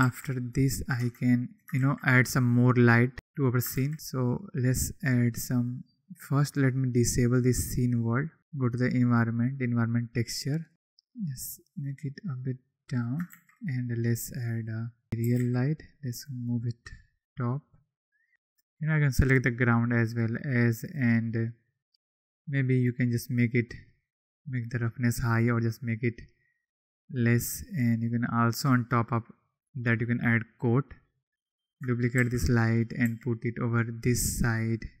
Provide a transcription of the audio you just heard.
After this I can add some more light to our scene. So let's add some. First let me disable this scene world. Go to the environment texture. Yes, make it a bit down, and let's add a real light. Let's move it top. I can select the ground as well as, and maybe you can just make the roughness high or just make it less. And you can also on top of that you can add coat. Duplicate this light and put it over this side